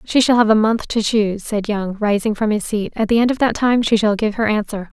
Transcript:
She shall have a month to choose, said Young, rising from his seat. At the end of that time she shall give her answer.